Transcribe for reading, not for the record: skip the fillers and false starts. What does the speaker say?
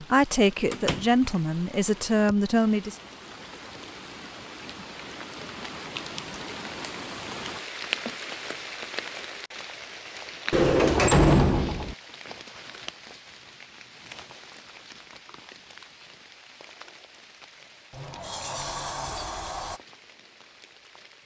I take it that gentleman is a term that only